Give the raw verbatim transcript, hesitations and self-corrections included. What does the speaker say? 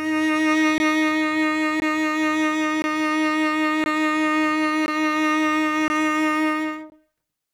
(no speech)